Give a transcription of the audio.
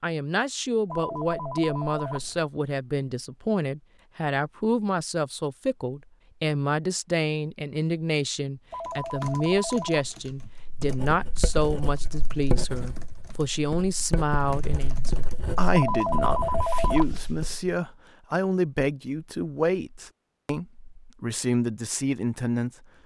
I am not sure but what dear mother herself would have been disappointed had I proved myself so fickle, and my disdain and indignation at the mere suggestion did not so much displease her, for she only smiled and answered, I did not refuse, monsieur. I only begged you to wait. Resumed the deceived intendant,